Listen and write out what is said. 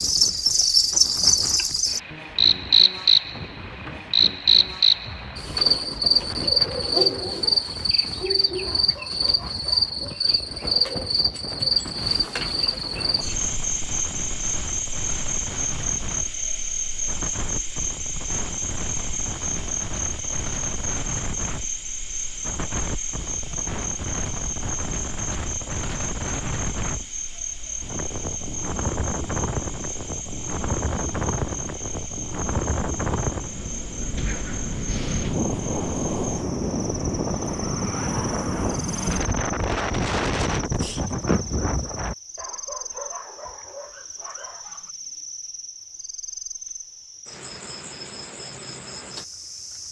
(no speech)